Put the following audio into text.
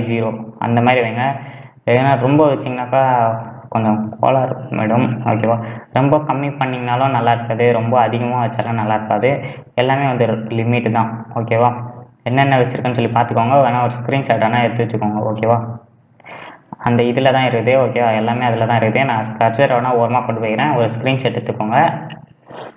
0 அந்த மாதிரி வைங்க. ஏன்னா ரொம்ப வச்சிங்கனாக்கா கொஞ்சம் கோளாறு மேடம், ஓகேவா? ரொம்ப கம்மி பண்ணிங்கனாலும் நல்லா இருக்காது, ரொம்ப அதிகமாக வச்சாலும் நல்லா இருக்காது. எல்லாமே வந்து லிமிட்டு தான், ஓகேவா? என்னென்ன வச்சுருக்கேன்னு சொல்லி பார்த்துக்கோங்க, வேணால் ஒரு ஸ்க்ரீன்ஷாட் ஆனால் எடுத்து வச்சுக்கோங்க, ஓகேவா? அந்த இதில் தான் இருக்குது, ஓகேவா? எல்லாமே அதில் தான் இருக்குது. நான் கர்சர் வேணால் ஓரமாக கொண்டு போய்க்கிறேன், ஒரு ஸ்க்ரீன்ஷாட் எடுத்துக்கோங்க.